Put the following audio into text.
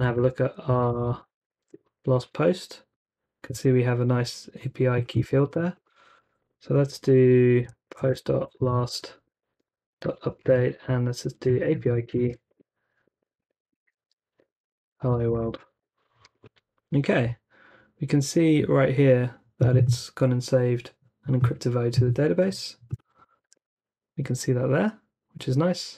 have a look at our last post. You can see we have a nice API key field there. So let's do post.last.update and let's just do API key hello world. Okay, we can see right here that it's gone and saved an encrypted value to the database. We can see that there, which is nice.